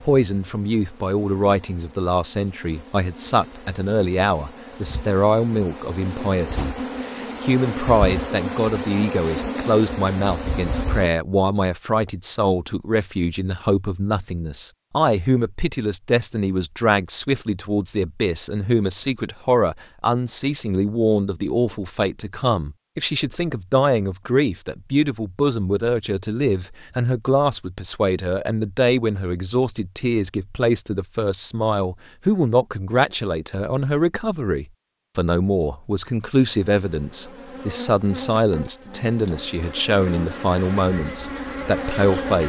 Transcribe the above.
Poisoned from youth by all the writings of the last century, I had sucked at an early hour the sterile milk of impiety. Human pride, that god of the egoist, closed my mouth against prayer, while my affrighted soul took refuge in the hope of nothingness. I, whom a pitiless destiny was dragged swiftly towards the abyss, and whom a secret horror unceasingly warned of the awful fate to come. If she should think of dying of grief, that beautiful bosom would urge her to live, and her glass would persuade her, and the day when her exhausted tears give place to the first smile, who will not congratulate her on her recovery? For no more was conclusive evidence. This sudden silence, the tenderness she had shown in the final moments, that pale face,